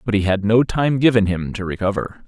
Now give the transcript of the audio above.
but he had no time given him to recover.